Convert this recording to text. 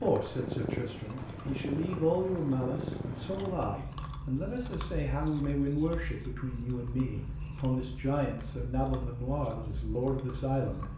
For, said Sir Tristram, ye shall leave all your malice, and so will I, and let us assay how we may win worship between you and me upon this giant Sir Nabon le Noire that is lord of this island.